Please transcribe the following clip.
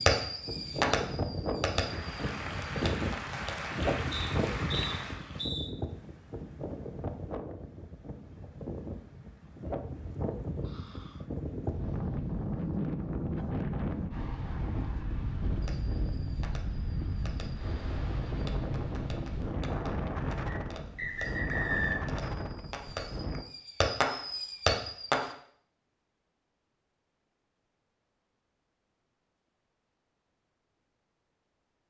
(no speech)